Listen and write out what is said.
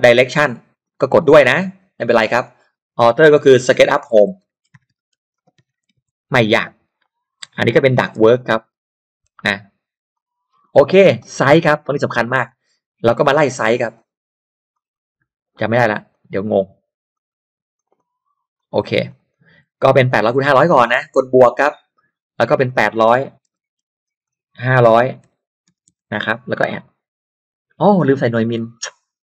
direction ก็กดด้วยนะไม่เป็นไรครับ author ก็คือ SketchUp Home ไม่ยากอันนี้ก็เป็น duct work ครับนะโอเคไซส์ครับตรงนี้สำคัญมากเราก็มาไล่ไซส์ครับจำไม่ได้ละเดี๋ยวงงโอเคก็เป็น800 คูณ 500ก่อนนะกดบวกครับแล้วก็เป็น800 500นะครับแล้วก็แอดลืมใส่หน่วยมิล